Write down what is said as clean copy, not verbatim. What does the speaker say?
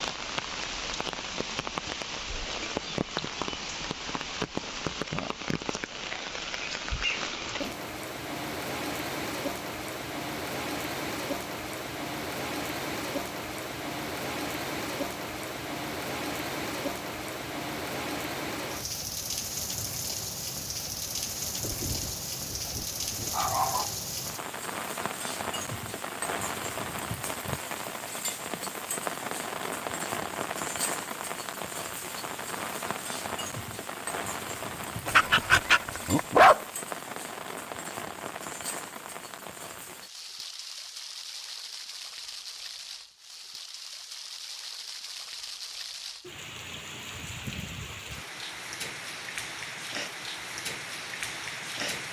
(no speech)